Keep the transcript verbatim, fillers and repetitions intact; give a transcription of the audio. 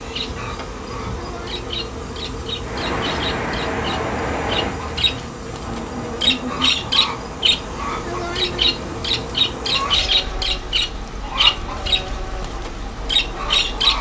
(no speech)